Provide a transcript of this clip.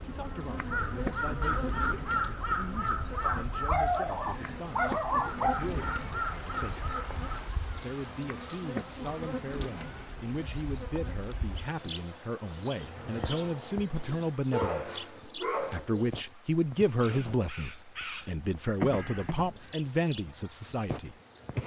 He talked around, walked by Mason, even music, and Jo herself was astonished, but thrilled at the same time. There would be a scene of solemn farewell, in which he would bid her be happy in her own way, in a tone of semi-paternal benevolence, after which he would give her his blessing, and bid farewell to the pomps and vanities of society.